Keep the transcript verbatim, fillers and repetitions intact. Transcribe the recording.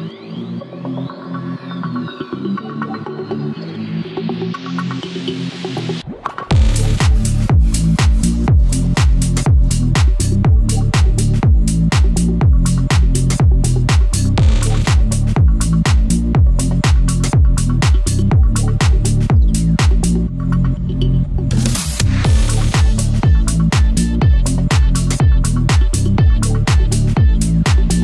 (no speech)